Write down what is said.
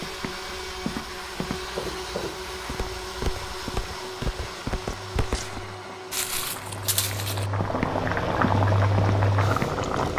(no speech)